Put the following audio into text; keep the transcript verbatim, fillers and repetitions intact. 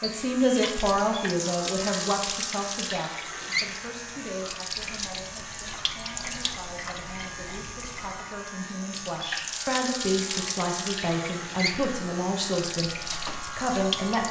It seemed as if poor Althesa would have wept herself to death for the first two days after her mother had been torn from her side by the hand of the ruthless trafficker in human flesh. Round of beef with slices of bacon and put in a large saucepan to cover and let